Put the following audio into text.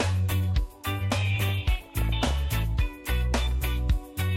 (no speech)